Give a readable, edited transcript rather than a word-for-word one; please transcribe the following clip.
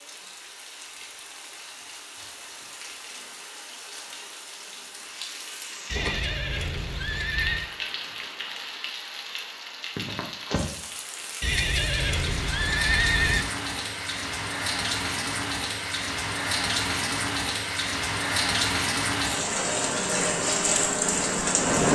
(no speech)